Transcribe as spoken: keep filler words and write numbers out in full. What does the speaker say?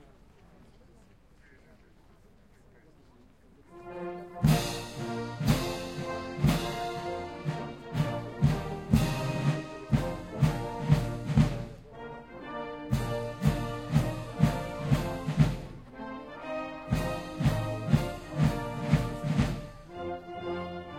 (no speech)